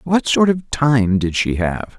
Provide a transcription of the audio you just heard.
What sort of time did she have?